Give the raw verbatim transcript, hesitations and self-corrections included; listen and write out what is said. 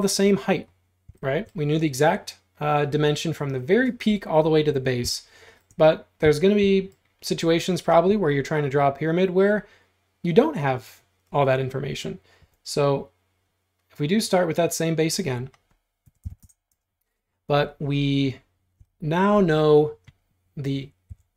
the same height, right? We knew the exact uh, dimension from the very peak all the way to the base, but there's going to be situations probably where you're trying to draw a pyramid where you don't have all that information. So if we do start with that same base again, but we now know the